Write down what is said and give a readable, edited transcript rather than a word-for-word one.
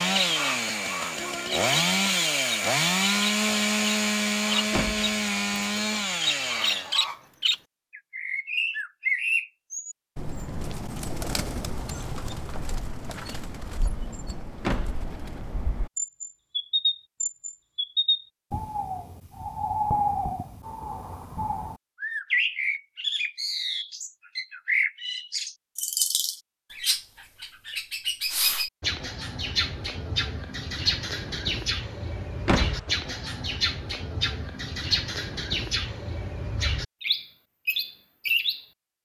(no speech)